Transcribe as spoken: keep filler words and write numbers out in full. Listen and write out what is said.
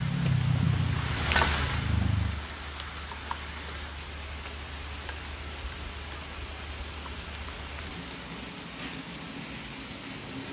(no speech)